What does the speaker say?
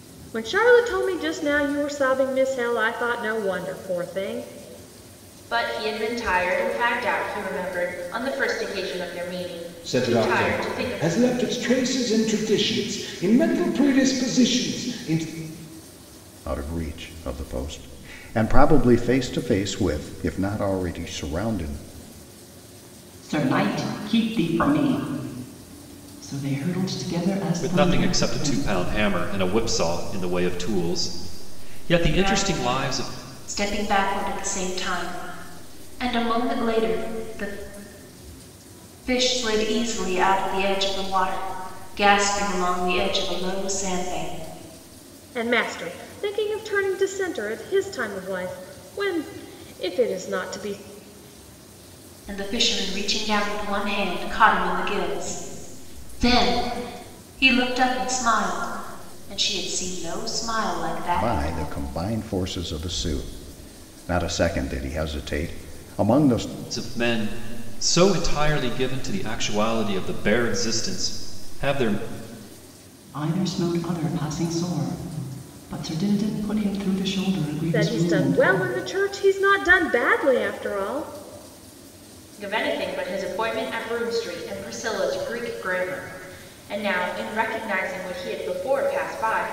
When Charlotte told me just now you were sobbing, Miss Hale, I thought no wonder, poor thing. But he had been tired and fagged out, he remembered, on the first occasion of their meeting. Said the doctor, has left its traces in traditions, in mental predispositions, out of reach of the post, and probably face to face with, if not already surrounded. Sir Knight, keep thee from me. So they hurtled together as with nothing except a 2-pound hammer and a whipsaw in the way of tools. Yet the interesting lives of stepping backward at the same time. And a moment later, the fish slid easily out of the edge of the water, gasping along the edge of a low sandbank. And Master, thinking of turning dissenter at his time of life, when, if it is not to be... And the fisherman, reaching down with one hand, caught him in the gills. Then, he looked up and smiled, and she had seen no smile like that. By the combined forces of the Sioux. Not a second did he hesitate. Among those of men so entirely given to the actuality of the bare existence, have their... Either smote other passing sore, but Sir Dindon put him through the shoulder a grievous wound. That he's done well in the church, he's not done badly after all. Of anything but his appointment at Broome Street and Priscilla's Greek grammar. And now, in recognizing what he had before passed by,